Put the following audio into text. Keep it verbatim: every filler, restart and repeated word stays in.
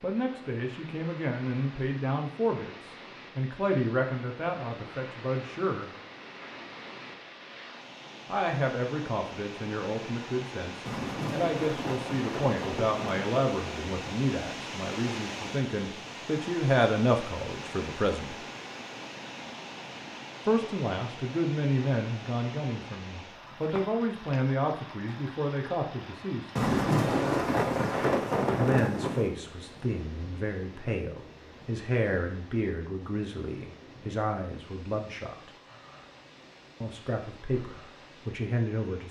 But next day she came again and paid down four bits, and Clytie reckoned that that ought to fetch Bud sure. I have every confidence in your ultimate good sense, and I guess you'll see the point without my elaborating with the meat axe, my reasons for thinking that you had enough college for the present. First and last, a good many men have gone gunning for me, but they've always planned the obsequies before they caught the deceased. The man's face was thin and very pale. His hair and beard were grizzly. His eyes were bloodshot. A scrap of paper, which he handed over to